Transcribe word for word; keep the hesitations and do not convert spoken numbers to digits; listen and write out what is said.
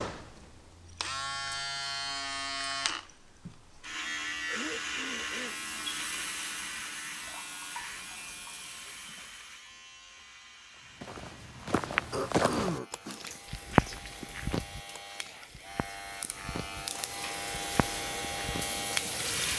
(no speech)